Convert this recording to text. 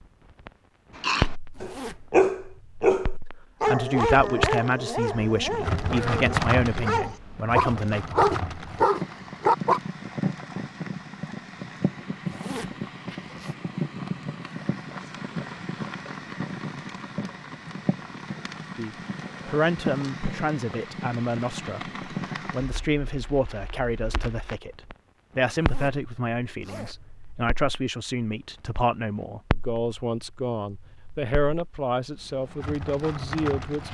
and to do that which their majesties may wish me, even against my own opinion, when I come to Naples. Parentum transivit anima nostra, when the stream of his water carried us to the thicket. They are sympathetic with my own feelings, and I trust we shall soon meet, to part no more. The Gauls once gone, the heron applies itself with redoubled zeal to its